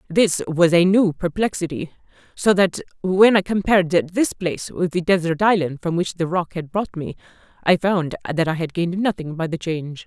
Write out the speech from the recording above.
This was a new perplexity, so that when I compared this place with the desert island from which the roc had brought me, I found that I had gained nothing by the change.